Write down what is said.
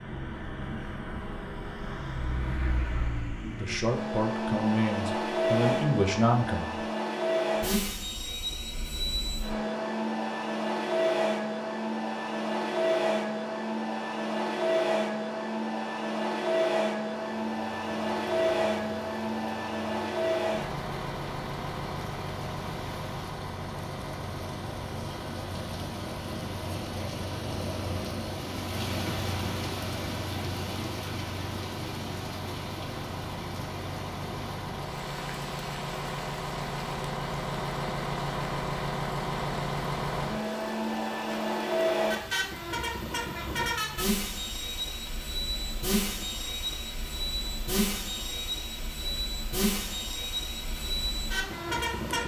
The Shark Park commands and an English non-com.